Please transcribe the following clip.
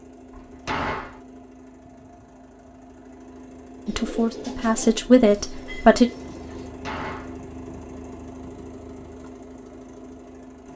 to force the passage with it, but it